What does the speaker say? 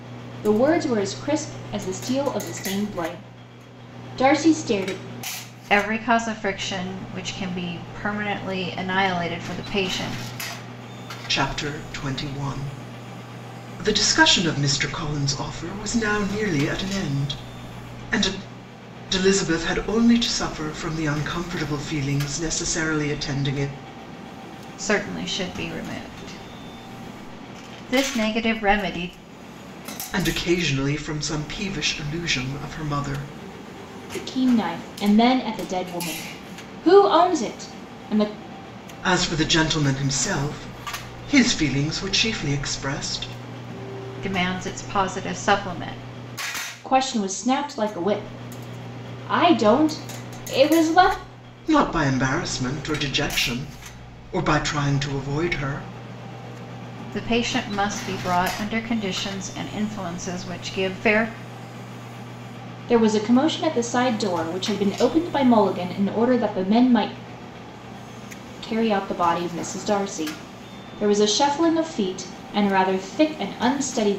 The words were as crisp as the steel of the stained blade. Darcy stared at me. Every cause of friction which can be permanently annihilated for the patient. Chapter 21. The discussion of Mr. Collins' offer was now nearly at an end, and Elizabeth had only to suffer from the uncomfortable feelings necessarily attending it. Certainly should be removed. This negative remedy, and occasionally from some peevish illusion of her mother. The keen knife, and then at the dead woman. Who owns it? As for the gentleman himself, his feelings were chiefly expressed. Demands its positive supplement. Question was snapped like a whip. I don't. It was left. Not by embarrassment or dejection, or by trying to avoid her. The patient must be brought under conditions and influences which give fair. There was a commotion at the side door, which had been opened by Mulligan in order that the men might carry out the body of Mrs. Darcy. There was a shuffling of feet, and a rather thick and unsteady